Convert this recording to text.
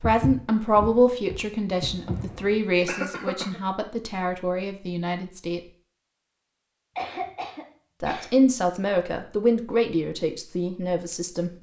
Present and probable future condition of the 3 races which inhabit the territory of the United States. That in South America the wind greatly irritates the nervous system.